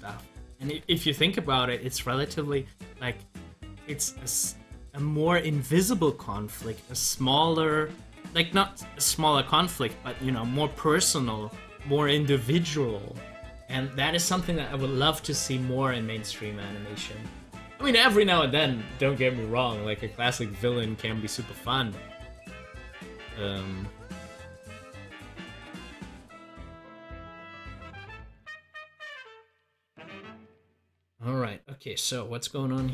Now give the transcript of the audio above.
stuff. And if you think about it, it's relatively, like, it's a more invisible conflict, a smaller, like, not a smaller conflict, but, you know, more personal, more individual. And that is something that I would love to see more in mainstream animation. I mean, every now and then, don't get me wrong, like, a classic villain can be super fun. Alright, okay, so what's going on here?